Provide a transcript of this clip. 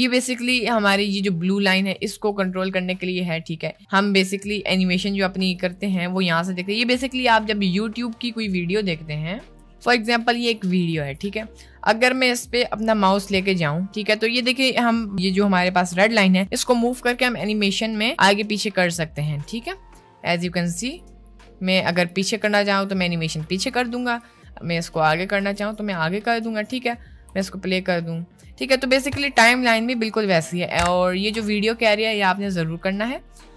ये बेसिकली हमारी ये जो ब्लू लाइन है इसको कंट्रोल करने के लिए है, ठीक है। हम बेसिकली एनिमेशन जो अपनी करते हैं वो यहाँ से देखते हैं। ये बेसिकली आप जब यूट्यूब की कोई वीडियो देखते हैं, फॉर एग्जाम्पल ये एक वीडियो है, ठीक है, अगर मैं इस पे अपना माउस लेके जाऊं, ठीक है, तो ये देखिए हम ये जो हमारे पास रेड लाइन है इसको मूव करके हम एनिमेशन में आगे पीछे कर सकते हैं, ठीक है। एज यू कैन सी, मैं अगर पीछे करना चाहूँ तो मैं एनिमेशन पीछे कर दूंगा, मैं इसको आगे करना चाहूँ तो मैं आगे कर दूंगा, ठीक है, मैं इसको प्ले कर दूँ, ठीक है। तो बेसिकली टाइम लाइन भी बिल्कुल वैसी है और ये जो वीडियो कह रही है ये आपने ज़रूर करना है।